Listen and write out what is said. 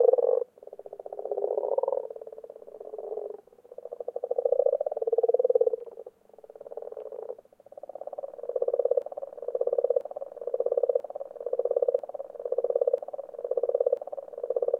(no speech)